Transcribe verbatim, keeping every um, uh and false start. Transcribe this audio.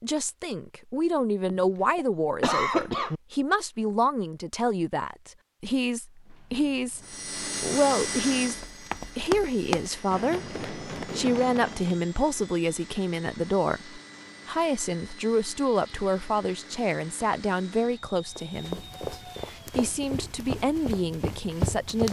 Just think, we don't even know why the war is over. He must be longing to tell you that. He's... he's... well, he's... Here he is, Father. She ran up to him impulsively as he came in at the door. Hyacinth drew a stool up to her father's chair and sat down very close to him. He seemed to be envying the king such an